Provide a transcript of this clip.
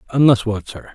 Unless what, sir?